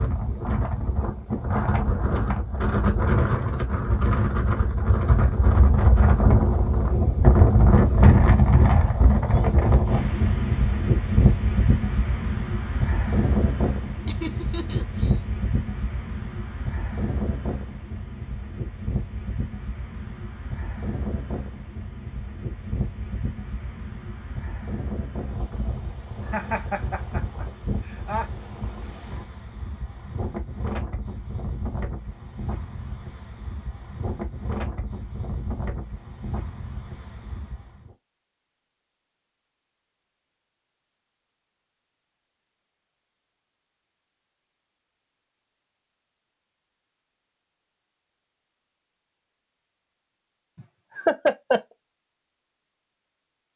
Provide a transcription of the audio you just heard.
(no speech)